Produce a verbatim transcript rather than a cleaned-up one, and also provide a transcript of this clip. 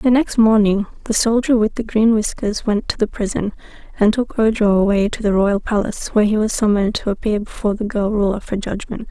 The next morning, the soldier with the green whiskers went to the prison and took Ojo away to the royal palace, where he was summoned to appear before the girl ruler for judgment.